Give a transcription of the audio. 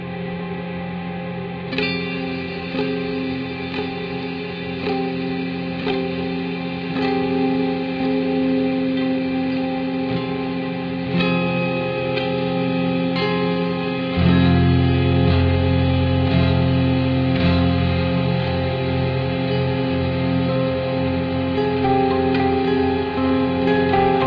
(no speech)